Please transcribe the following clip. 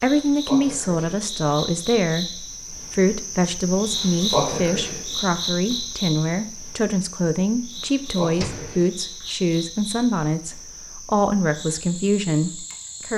Everything that can be sold at a stall is there. Fruit, vegetables, meat, fish, crockery, tinware, children's clothing, cheap toys, boots, shoes, and sunbonnets, all in reckless confusion.